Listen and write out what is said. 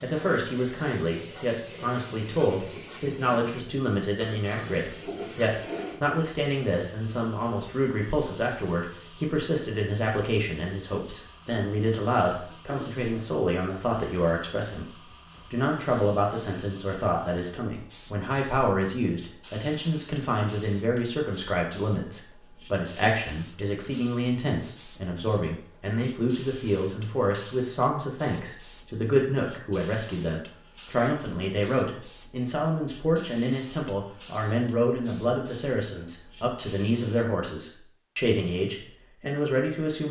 at the first he was kindly, yet honestly told his knowledge was too limited and inaccurate yet, notwithstanding this and some almost rude repulses afterward, he persisted in his application and his hopes. Then read it aloud, concentrating solely on the thought that you are expressing. Do not trouble about the sentence or thought that is coming. When high power is used, attention is confined within very circumscribed limits, but its action is exceedingly intense and absorbing. And they flew to the fields and forests with songs of thanks to the good Knook who had rescued them. Triumphantly they wrote, "In Solomon's Porch and in his temple our men rode in the blood of the Saracens up to the knees of their horses." Shaving age, and was ready to assume